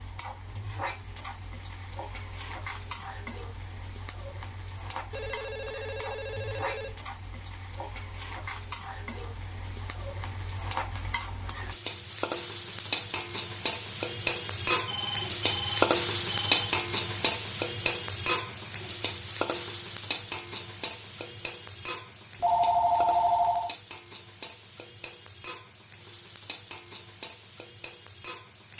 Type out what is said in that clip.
(no speech)